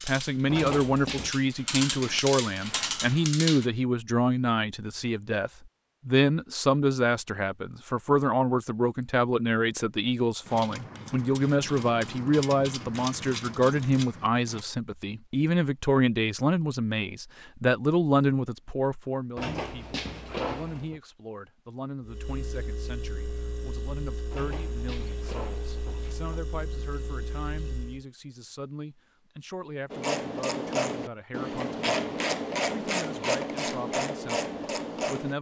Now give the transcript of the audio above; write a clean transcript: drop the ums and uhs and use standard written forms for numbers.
Passing many other wonderful trees he came to a shoreland, and he knew that he was drawing nigh to the Sea of Death. Then some disaster happened, for further onwards the broken tablet narrates that the eagles falling. When Gilgamesh revived, he realized that the monsters regarded him with eyes of sympathy. Even in Victorian days, London was a maze. That little London with its poor 4 million people. The London he explored, the London of the 22nd century, was a London of 30 million souls. The sound of their pipes is heard for a time, then the music ceases suddenly, and shortly afterwards the dog returns without a hair upon its body. Everything that is right and proper and sensible, with an